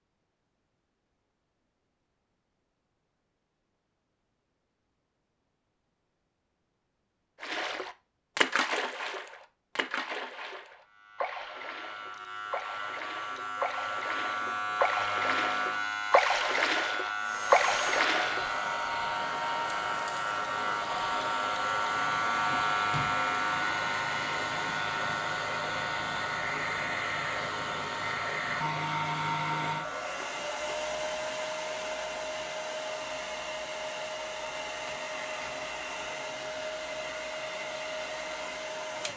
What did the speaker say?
(no speech)